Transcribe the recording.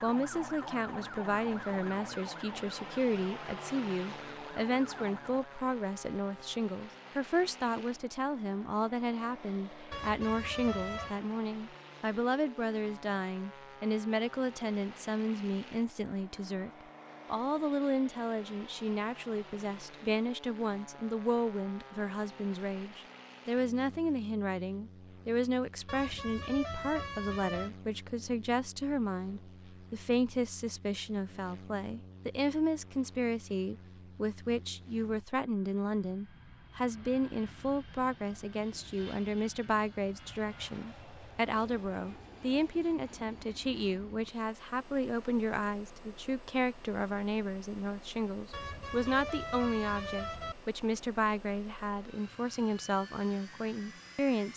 While Mrs. Lecount was providing for her master's future security at Seaview, events were in full progress at North Shingles. Her first thought was to tell him all that had happened at North Shingles that morning. "My beloved brother is dying, and his medical attendant summons me instantly to Zurich." All the little intelligence she naturally possessed vanished at once in the whirlwind of her husband's rage. There was nothing in the handwriting, there was no expression in any part of the letter which could suggest to her mind the faintest suspicion of foul play. "The infamous conspiracy with which you were threatened in London has been in full progress against you under Mr. Bygrave's direction at Aldeburgh. The impudent attempt to cheat you, which has happily opened your eyes to the true character of our neighbours at North Shingles, was not the only object which Mr. Bygrave had in forcing himself on your acquaintance. Experience